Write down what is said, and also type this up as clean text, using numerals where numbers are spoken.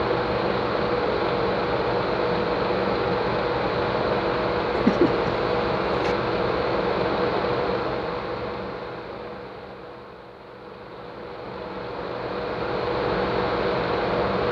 (no speech)